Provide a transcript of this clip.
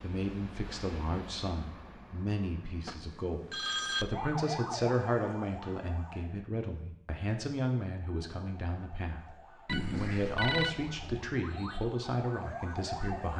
The maiden fixed a large sum, many pieces of gold. But the princess had set her heart on the mantle and gave it readily. A handsome young man who was coming down the path. When he had almost reached the tree, he pulled aside a rock and disappeared behind